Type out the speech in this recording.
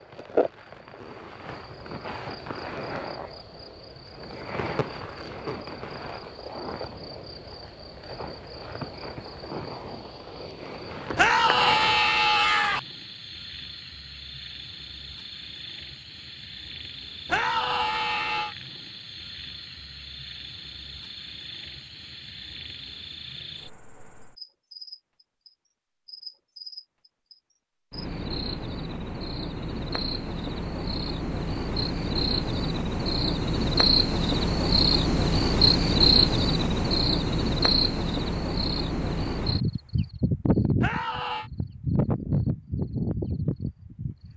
(no speech)